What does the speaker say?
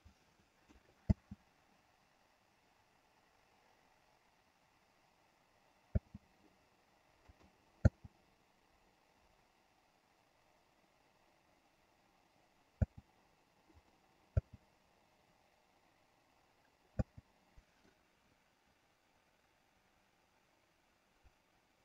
(no speech)